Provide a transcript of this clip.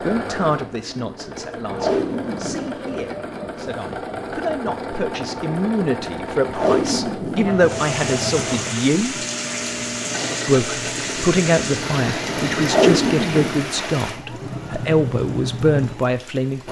All tired of this nonsense at last. See here, said I, could I not purchase immunity for a price, even though I had assaulted you? Broken, putting out the fire, which was just getting a good start. Her elbow was burned by a flaming